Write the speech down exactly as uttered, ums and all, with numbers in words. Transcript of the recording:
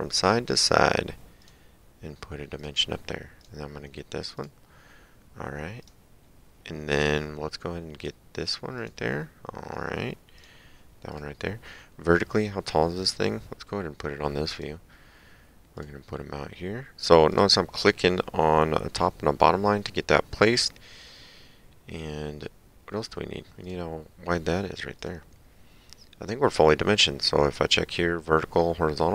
from side to side and put a dimension up there. And I'm going to get this one. Alright. And then let's go ahead and get this one right there. Alright. That one right there. Vertically, how tall is this thing? Let's go ahead and put it on this view. We're going to put them out here. So notice I'm clicking on a top and a bottom line to get that placed. And what else do we need? We need how wide that is right there. I think we're fully dimensioned. So if I check here, vertical, horizontal.